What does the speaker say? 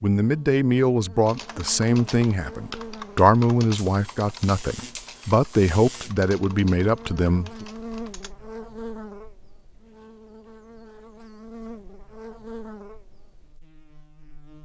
When the midday meal was brought, the same thing happened. Dharmu and his wife got nothing, but they hoped that it would be made up to them.